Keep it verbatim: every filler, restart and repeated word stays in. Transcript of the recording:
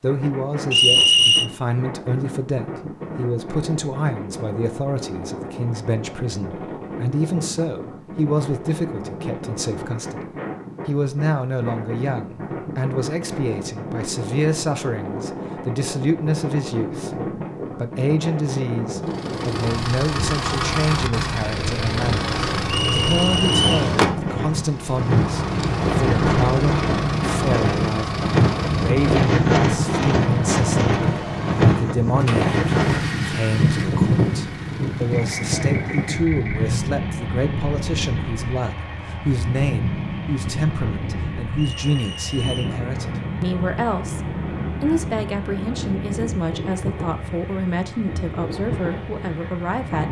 Though he was as yet in confinement only for debt, he was put into irons by the authorities of the King's Bench prison, and even so, he was with difficulty kept in safe custody. He was now no longer young, and was expiating by severe sufferings the dissoluteness of his youth, but age and disease had made no essential change in his character and manners. He returned with constant fondness for the prouder and fairer love, raving and blaspheming incessantly, like a demoniac who came to the court. There was a stately tomb where slept the great politician whose blood, whose name, whose temperament, and whose genius he had inherited. Anywhere else. And this vague apprehension is as much as the thoughtful or imaginative observer will ever arrive at.